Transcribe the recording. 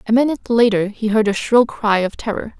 A minute later, he heard a shrill cry of terror.